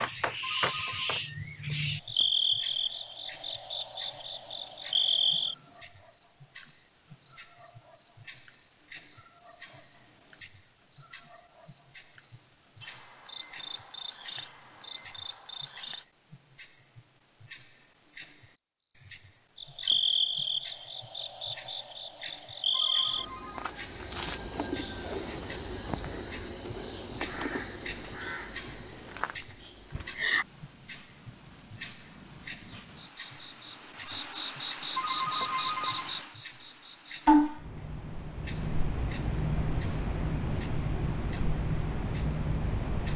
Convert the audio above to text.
(no speech)